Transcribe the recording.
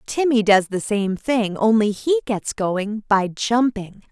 Timmy does the same thing, only he gets going by jumping.